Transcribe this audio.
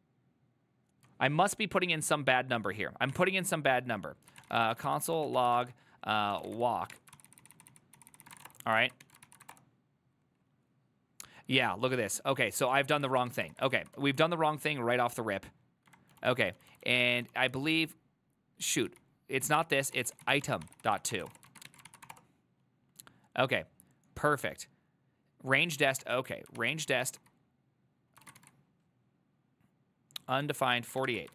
I must be putting in some bad number here. I'm putting in some bad number. Console log walk. All right. Yeah, look at this. Okay, so I've done the wrong thing. Okay, we've done the wrong thing right off the rip. Okay, and I believe, shoot, it's not this, it's item.to. Okay, perfect. Range dest, okay, range dest. Undefined 48.